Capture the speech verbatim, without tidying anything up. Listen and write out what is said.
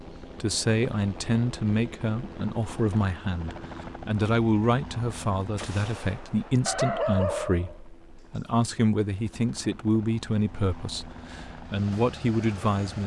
to say I intend to make her an offer of my hand, and that I will write to her father to that effect the instant I am free, and ask him whether he thinks it will be to any purpose, and what he would advise me